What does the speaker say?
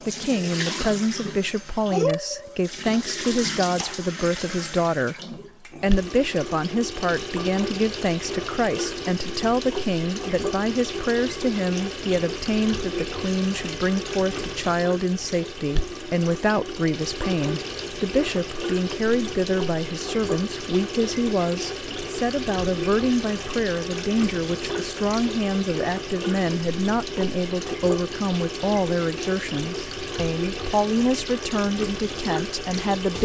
The king, in the presence of Bishop Paulinus, gave thanks to his gods for the birth of his daughter, and the bishop on his part began to give thanks to Christ, and to tell the king that by his prayers to him he had obtained that the queen should bring forth the child in safety, and without grievous pain. The bishop, being carried thither by his servants, weak as he was, set about averting by prayer the danger which the strong hands of active men had not been able to overcome with all their exertions. Paulinus returned into Kent, and had the